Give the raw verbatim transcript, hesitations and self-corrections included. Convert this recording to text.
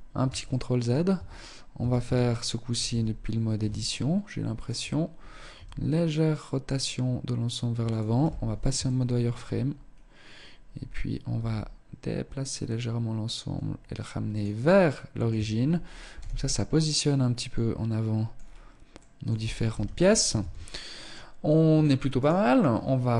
Un petit contrôle Z. On va faire ce coup-ci depuis le mode édition, j'ai l'impression. Légère rotation de l'ensemble vers l'avant. On va passer en mode wireframe. Et puis on va déplacer légèrement l'ensemble et le ramener vers l'origine. Comme ça, ça positionne un petit peu en avant nos différentes pièces. On est plutôt pas mal. On va